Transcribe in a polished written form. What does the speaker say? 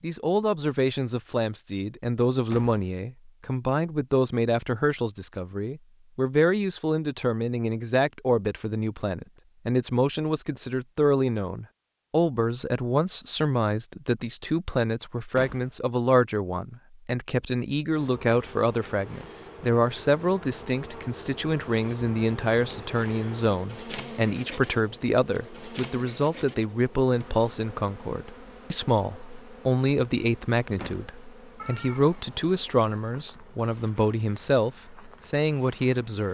These old observations of Flamsteed and those of Lemonnier, combined with those made after Herschel's discovery, were very useful in determining an exact orbit for the new planet, and its motion was considered thoroughly known. Olbers at once surmised that these two planets were fragments of a larger one, and kept an eager lookout for other fragments. There are several distinct constituent rings in the entire Saturnian zone, and each perturbs the other, with the result that they ripple and pulse in concord. Small, only of the 8th magnitude, and he wrote to 2 astronomers, one of them Bode himself, saying what he had observed.